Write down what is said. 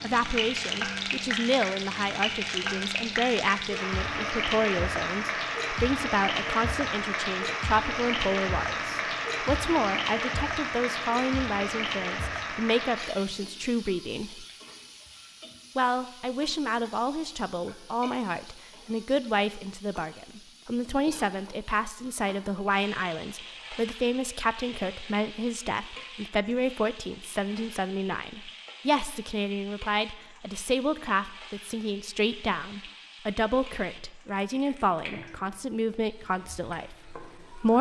Evaporation, which is nil in the high Arctic regions and very active in the equatorial zones, brings about a constant interchange of tropical and polar waters. What's more, I've detected those falling and rising currents that make up the ocean's true breathing. Well, I wish him out of all his trouble with all my heart, and a good wife into the bargain. On the 27th, it passed in sight of the Hawaiian Islands, where the famous Captain Cook met his death on February 14, 1779. Yes, the Canadian replied, a disabled craft that's sinking straight down. A double current, rising and falling, constant movement, constant life.